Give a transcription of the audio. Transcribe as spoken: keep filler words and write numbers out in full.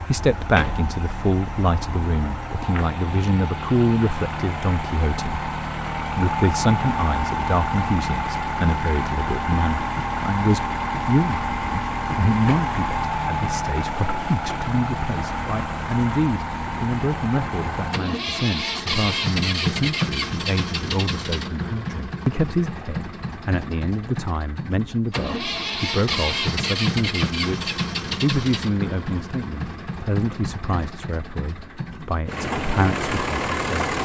He stepped back into the full light of the room, looking like the vision of a cool, reflective Don Quixote, with the sunken eyes of a dark enthusiast and a very deliberate manner. "I was really thinking that it might be better at this stage for Heat to be replaced by, and indeed, the unbroken record of that man's descent, surpassing in a number of centuries the age of the oldest oak in the country." He kept his head, and at the end of the time mentioned above, he broke off with a sudden conclusion which, reproducing the opening statement, pleasantly surprised Sir Ethelred by its apparent swiftness and clarity.